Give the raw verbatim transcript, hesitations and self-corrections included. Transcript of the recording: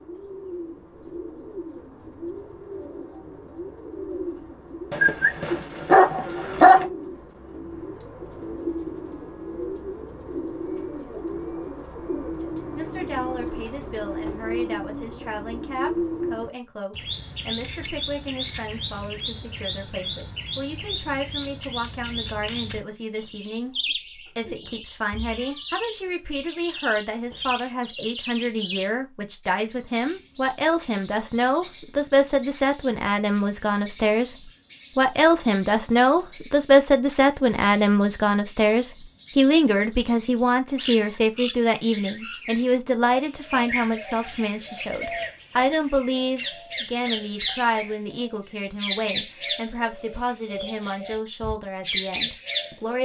Mister Dowler paid his bill and hurried out with his traveling cap, coat, and cloak, and Mister Pickwick and his friends followed to secure their places. "Will you contrive for me to walk out in the garden a bit with you this evening, if it keeps fine, Hetty? Haven't you repeatedly heard that his father has eight hundred a year, which dies with him?" "What ails him, dost know?" Lisbeth said to Seth when Adam was gone upstairs. "What ails him, dost know?" Lisbeth said to Seth when Adam was gone upstairs. He lingered because he wanted to see her safely through that evening, and he was delighted to find how much self-command she showed. "I don't believe Ganymede cried when the eagle carried him away, and perhaps deposited him on Joe's shoulder at the end." Gloria